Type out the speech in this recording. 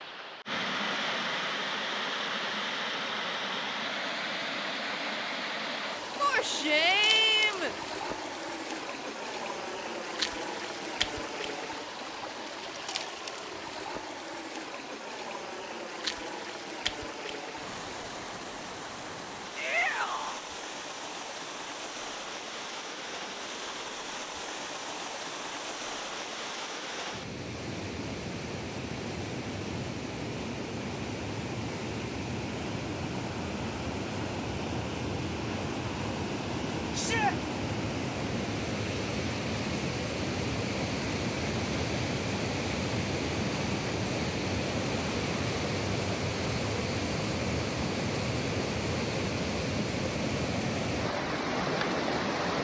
For shame!